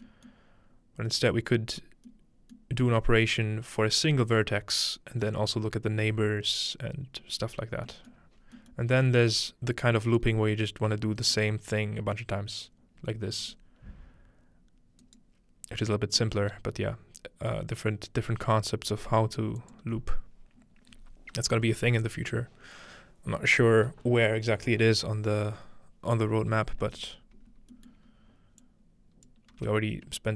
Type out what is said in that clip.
But instead we could do an operation for a single vertex and then also look at the neighbors and stuff like that. And then there's the kind of looping where you just want to do the same thing a bunch of times, like this. Which is a little bit simpler, but yeah, different concepts of how to loop. That's going to be a thing in the future. I'm not sure where exactly it is on the roadmap, but we already spent